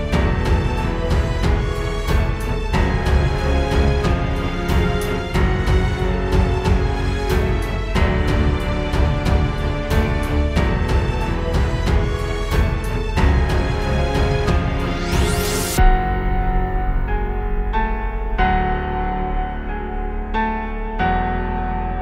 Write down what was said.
(no speech)